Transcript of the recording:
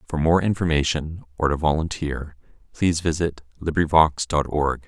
For more information or to volunteer, please visit LibriVox.org.